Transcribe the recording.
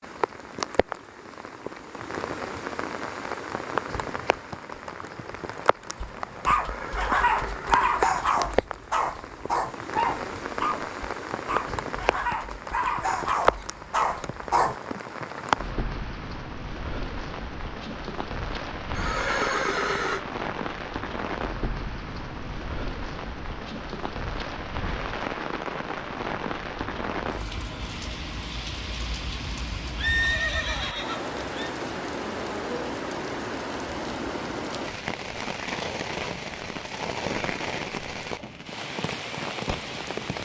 (no speech)